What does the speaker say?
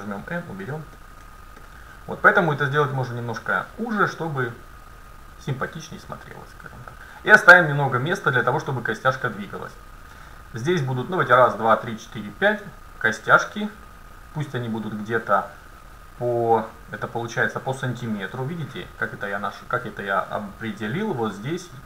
Возьмем N, уберем. Вот, поэтому это сделать можно немножко уже, чтобы симпатичнее смотрелось, скажем так. И оставим немного места для того, чтобы костяшка двигалась. Здесь будут, ну, давайте 1, 2, 3, 4, 5 костяшки. Пусть они будут где-то по, это получается по сантиметру. Видите, как это я определил? Вот здесь